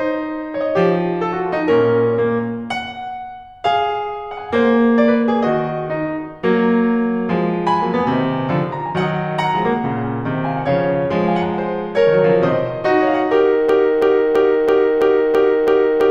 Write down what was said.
(no speech)